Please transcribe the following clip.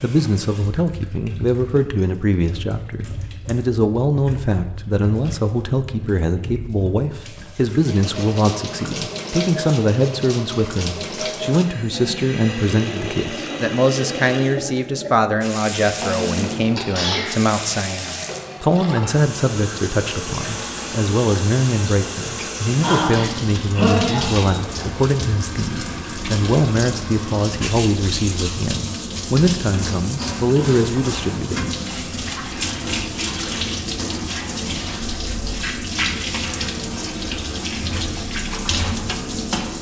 The business of hotel keeping we have referred to in a previous chapter, and it is a well-known fact that unless a hotel keeper has a capable wife, his business will not succeed. Taking some of the head servants with her, she went to her sister and presented the case. That Moses kindly received his father-in-law Jethro when he came to him to Mount Sinai. Solemn and sad subjects are touched upon, as well as merry and bright things. He never fails to make his audience weep or laugh according to his theme, and well merits the applause he always receives at the end. When his time comes, the labor is redistributed.